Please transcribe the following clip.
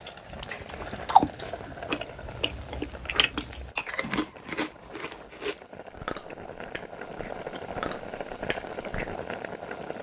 (no speech)